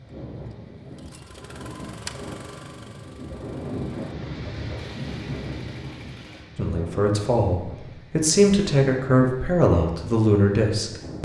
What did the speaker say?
For its fall, it seemed to take a curve parallel to the lunar disk.